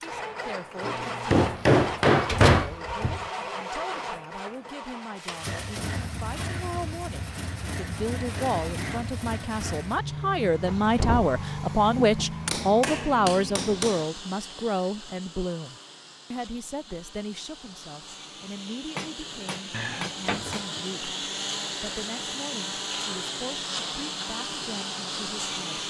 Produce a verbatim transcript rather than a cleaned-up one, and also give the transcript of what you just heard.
Therefore, and tell the crab I will give him my daughter if by tomorrow morning he can build a wall in front of my castle much higher than my tower, upon which all the flowers of the world must grow and bloom. Had he said this, then he shook himself and immediately became a handsome youth. But the next morning he was forced to creep back again into his house.